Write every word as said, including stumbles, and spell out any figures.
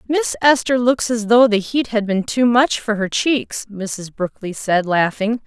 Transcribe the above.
Miss Esther looks as though the heat had been too much for her cheeks, Missus Brookley said, laughing.